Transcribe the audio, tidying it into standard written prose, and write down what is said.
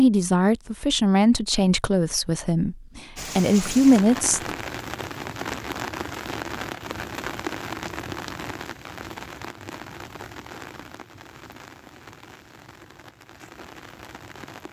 He desired the fisherman to change clothes with him, and in a few minutes